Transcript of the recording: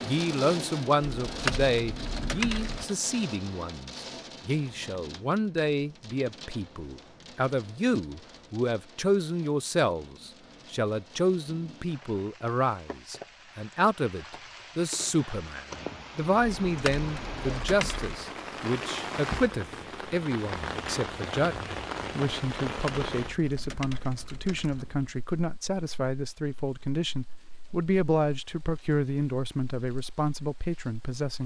Ye lonesome ones of today, ye seceding ones, ye shall one day be a people. Out of you who have chosen yourselves shall a chosen people arise, and out of it the Superman. Devise me then the justice which acquitteth everyone except the judge. Wishing to publish a treatise upon the constitution of the country could not satisfy this threefold condition, would be obliged to procure the endorsement of a responsible patron possessing